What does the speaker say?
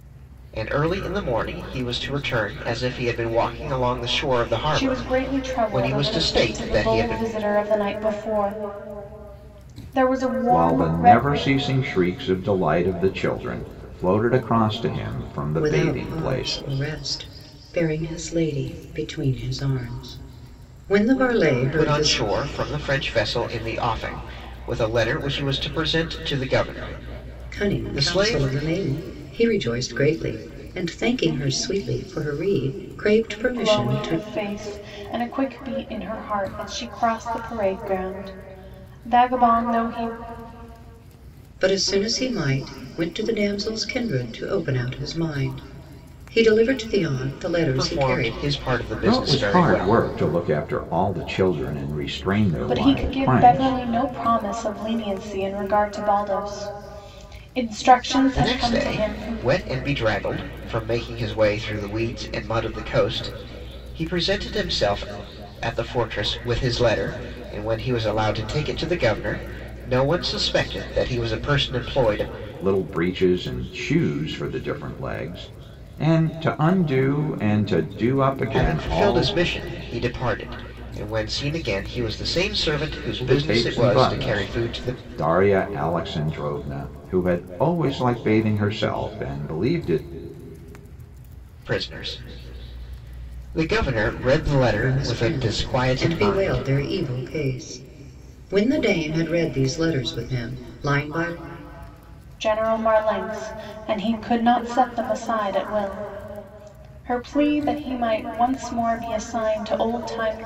And early in the morning he was to return as if he had been walking along the shore of the harbour. She was greatly troubled when he was to state that he had been visitor of the night before. There was a warm, while the never-ceasing shrieks of delight of the children floated across to him from the bathing place. Rest, bearing his lady between his arms. When the varlet put on shore from the French vessel in the offing, with a letter which he was to present to the governor. Cunning the slave of the maiden, he rejoiced greatly, and thanking her sweetly for her rede, craved permission to her face and a quick beat in her heart as she crossed the parade ground. Vagabond though he, but as soon as he might, went to the damsel's kindred to open out his mind. He delivered to the aunt the letters he carried. His part of the business it was hard work to look after all the children and restrain their wild crimes. But he could give Beverly no promise of leniency in regard to Baldos. Instructions had come to him. Wet and bedraggled from making his way through the weeds and mud of the coast, he presented himself at the fortress with his letter, and when he was allowed to take it to the governor, no one suspected that he was a person employed. Little breeches and shoes for the different legs, and to undo and to do up again. Having fulfilled his mission, he departed, and when seen again, he was the same servant whose business it was to carry food to the... Darya Alexandrovna, who had always liked bathing herself and believed it... prisoners. The governor read the letter with a disquieted mind, and bewailed their evil case. When the dame had read these letters with him, line by line, General Marlanx, and he could not set them aside at will. Her plea that he might once more be assigned to old-time